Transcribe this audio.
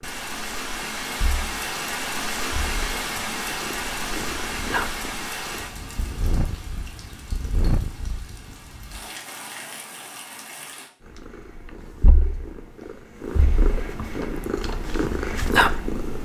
(no speech)